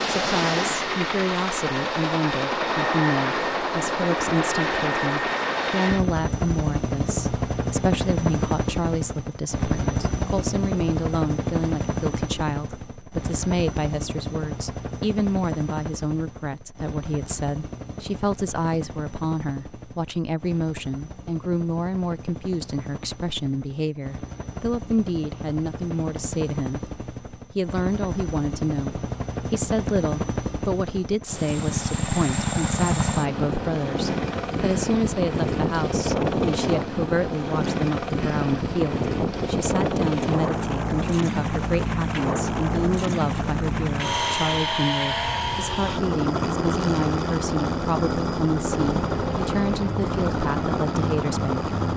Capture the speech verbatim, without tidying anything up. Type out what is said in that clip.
Surprise, and curiosity, and wonder, had been there, as Philip's instinct told him. Daniel laughed the more at this, especially when he caught Charlie's look of disappointment. Coulson remained alone, feeling like a guilty child, but dismayed by Hester's words, even more than by his own regret at what he had said. She felt his eyes were upon her, watching every motion, and grew more and more confused in her expression and behaviour. Philip, indeed, had nothing more to say to him. He had learned all he wanted to know. He said little, but what he did say was to the point, and satisfied both brothers. But as soon as they had left the house, and she had covertly watched them up the brow in the field, she sat down to meditate and dream about her great happiness in being beloved by her hero, Charlie Kinraid. His heart beating, his busy mind rehearsing the probable coming scene, he turned into the field path that led to Haytersbank.